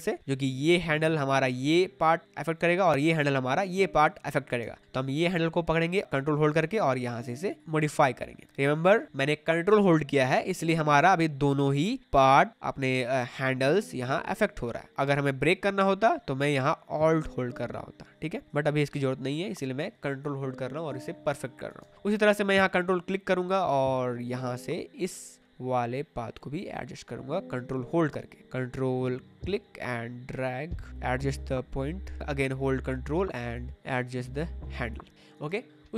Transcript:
से, जो कि ये हैंडल हमारा ये पार्ट अफेक्ट करेगा और ये हैंडल हमारा ये पार्ट अफेक्ट करेगा। तो हम ये हैंडल को पकड़ेंगे कंट्रोल होल्ड करके और यहाँ से इसे मॉडिफाई करेंगे। रिमेंबर मैंने कंट्रोल होल्ड किया है, इसलिए हमारा अभी दोनों ही पार्ट अपने हैंडल्स यहाँ अफेक्ट हो रहा है। अगर हमें ब्रेक करना होता तो मैं यहाँ ऑल्ट होल्ड कर रहा होता, ठीक है, बट अभी इसकी जरूरत नहीं है, इसलिए मैं कंट्रोल होल्ड कर रहा हूँ और इसे परफेक्ट कर रहा हूँ। उसी तरह से मैं यहाँ कंट्रोल क्लिक करूंगा और यहाँ से इस वाले पाथ को भी एडजस्ट करूंगा कंट्रोल होल्ड करके। Control click and drag, adjust the point, again hold control and adjust the handle. Okay,